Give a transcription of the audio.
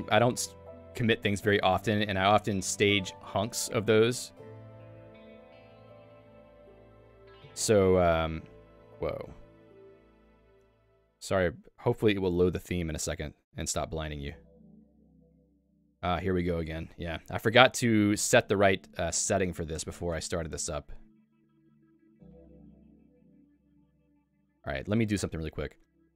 I don't commit things very often, and I often stage hunks of those. So, whoa. Sorry, hopefully it will load the theme in a second and stop blinding you. Here we go again. Yeah, I forgot to set the right setting for this before I started this up. All right, let me do something really quick.